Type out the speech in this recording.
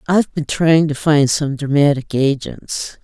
I've been trying to find some dramatic agents.